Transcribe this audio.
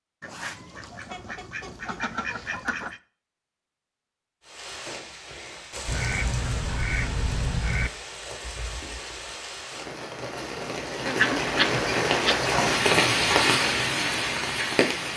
(no speech)